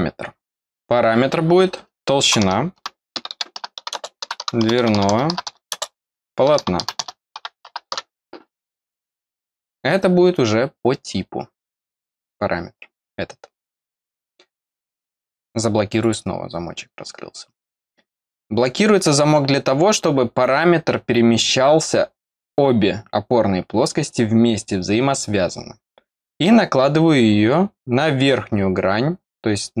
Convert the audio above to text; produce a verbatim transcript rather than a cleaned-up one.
параметр. Параметр будет толщина дверного полотна. Это будет уже по типу параметр этот. Заблокирую снова, замочек раскрылся. Блокируется замок для того, чтобы параметр перемещался, обе опорные плоскости вместе взаимосвязаны. И накладываю ее на верхнюю грань, то есть